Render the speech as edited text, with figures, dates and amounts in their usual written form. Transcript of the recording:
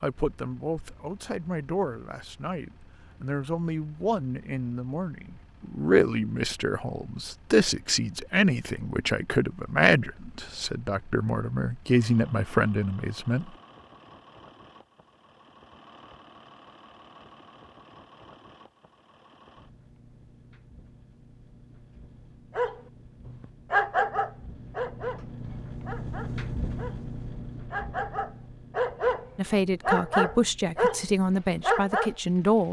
I put them both outside my door last night, and there's only one in the morning. Really, Mr. Holmes, this exceeds anything which I could have imagined, said Dr. Mortimer, gazing at my friend in amazement. A faded khaki bush jacket sitting on the bench by the kitchen door.